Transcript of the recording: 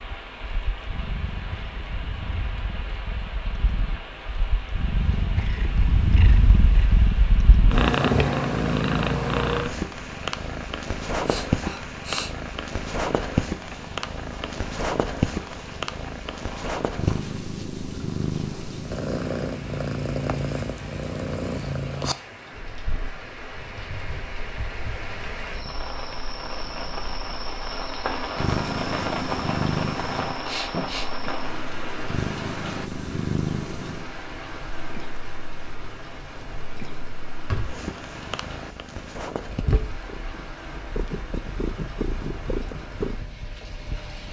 (no speech)